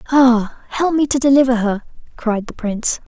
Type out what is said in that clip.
"Ah, help me to deliver her," cried the prince.